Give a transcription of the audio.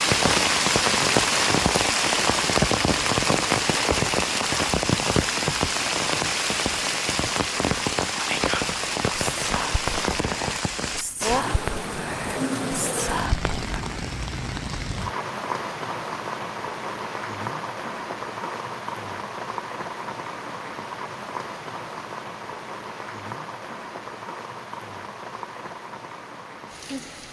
(no speech)